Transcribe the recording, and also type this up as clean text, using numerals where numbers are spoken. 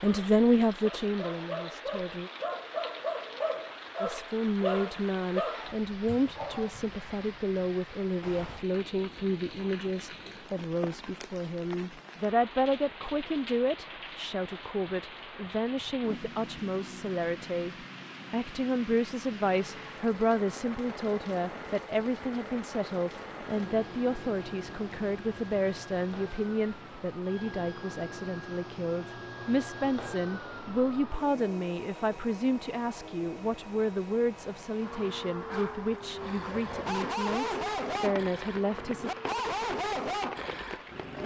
And then we have the Chamberlain who is totally blissful married man, and warmed to a sympathetic glow with Olivia floating through the images that rose before him. "Then I'd better get quick and do it," shouted Corbett, vanishing with the utmost celerity. Acting on Bruce's advice, her brother simply told her that everything had been settled, and that the authorities concurred with the barrister in the opinion that Lady Dyke was accidentally killed. "Miss Benson, will you pardon me if I presume to ask you what were the words of salutation with which you greeted me tonight?" The baronet had left his